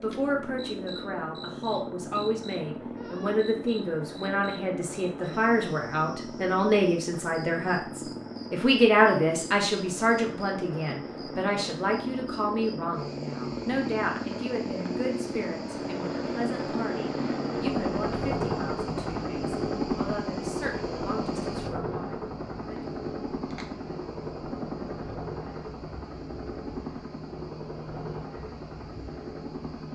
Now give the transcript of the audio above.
Before approaching the corral, a halt was always made, and one of the Fingos went on ahead to see if the fires were out, then all natives inside their huts. If we get out of this, I shall be Sergeant Blunt again, but I should like you to call me Ronald now. No doubt, if you had been in good spirits and with a pleasant party, you could walk 50 miles in 2 days, although that is certainly a long distance for a woman.